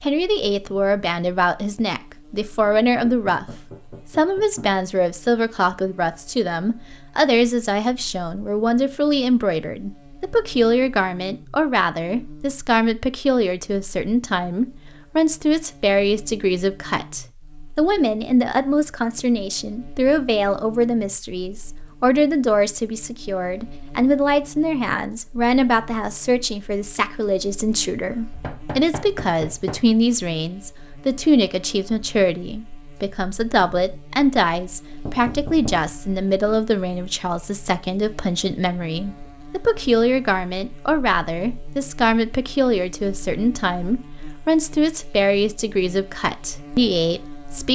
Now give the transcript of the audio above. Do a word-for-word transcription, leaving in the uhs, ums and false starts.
Henry the Eighth wore a band about his neck, the forerunner of the ruff. Some of his bands were of silver cloth with ruffs to them, others, as I have shown, were wonderfully embroidered. The peculiar garment, or rather, this garment peculiar to a certain time, runs through its various degrees of cut. The women, in the utmost consternation, threw a veil over the mysteries, ordered the doors to be secured, and with lights in their hands, ran about the house searching for the sacrilegious intruder. It is because, between these reigns, the tunic achieves maturity, becomes a doublet, and dies, practically just in the middle of the reign of Charles the Second of pungent memory. The peculiar garment, or rather, this garment peculiar to a certain time, runs through its various degrees of cut. The eight